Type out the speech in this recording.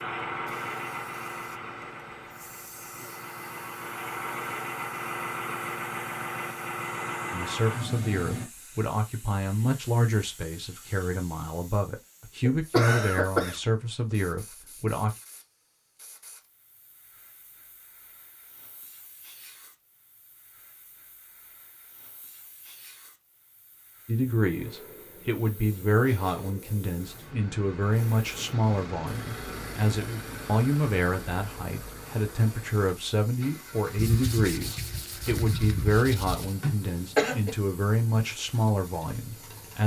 The surface of the Earth would occupy a much larger space if carried a mile above it. A cubic yard of air on the surface of the Earth would occupy degrees. It would be very hot when condensed into a very much smaller volume, as the volume of air at that height had a temperature of 70 or 80 degrees. It would be very hot when condensed into a very much smaller volume,